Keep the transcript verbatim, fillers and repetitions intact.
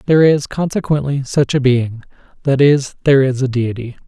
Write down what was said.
There is consequently such a being, that is, there is a deity.